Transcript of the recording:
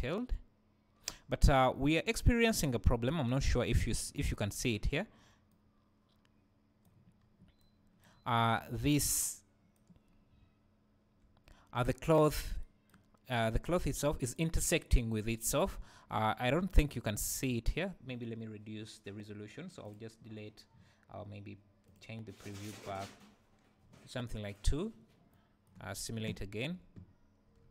spelled, but we are experiencing a problem. I'm not sure if you can see it here. This the cloth itself is intersecting with itself. I don't think you can see it here. Maybe let me reduce the resolution, so I'll just delete, or maybe change the preview back something like 2. Simulate again.